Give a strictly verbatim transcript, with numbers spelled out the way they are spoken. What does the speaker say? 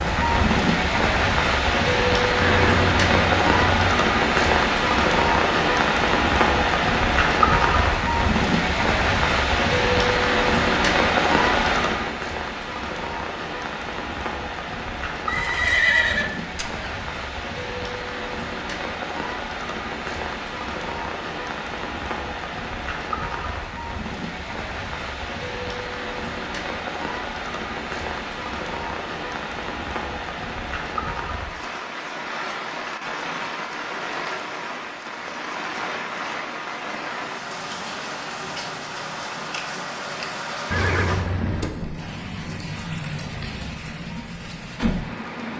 (no speech)